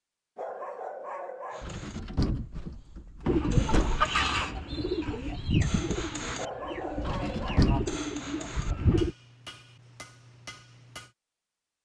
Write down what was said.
(no speech)